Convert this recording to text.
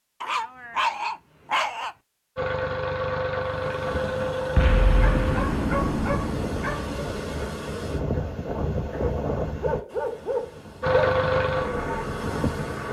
(no speech)